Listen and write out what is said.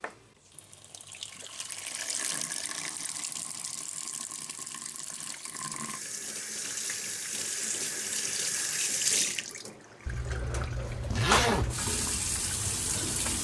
(no speech)